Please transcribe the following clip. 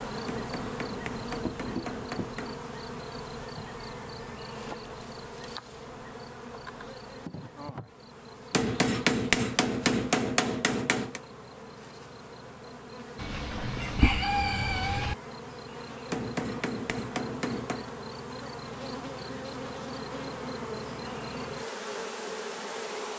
(no speech)